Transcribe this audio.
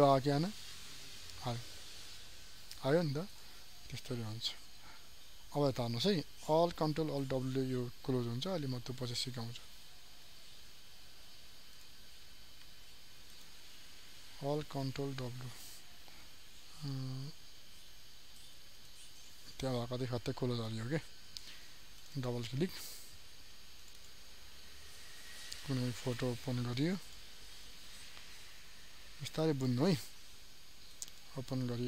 आ गया ना आयो नि त त्यस्तोले हुन्छ अब यता हेर्नुस् है अल कन्ट्रोल अल डब्ल्यू यो क्लोज हुन्छ अहिले म त्यो पछि सिकाउँछु अल कन्ट्रोल डब्ल्यू त्यहाँ कतै खत्तै क्लोज हाल्यो के डबल क्लिक कुनै फोटो ओपन गरियो बिस्तारै बुझ्नु है ओपन गरियो